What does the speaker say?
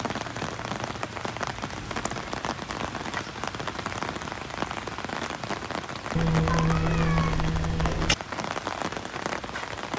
(no speech)